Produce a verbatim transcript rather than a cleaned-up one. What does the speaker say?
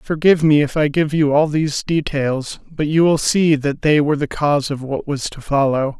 Forgive me if I give you all these details, but you will see that they were the cause of what was to follow.